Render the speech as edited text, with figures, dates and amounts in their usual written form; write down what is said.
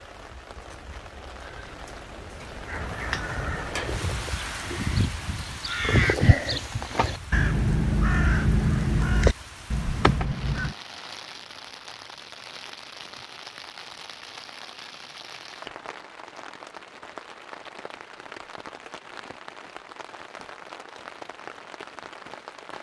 (no speech)